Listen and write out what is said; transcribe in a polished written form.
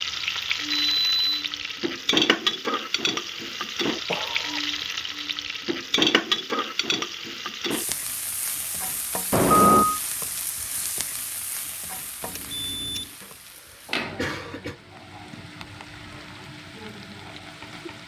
(no speech)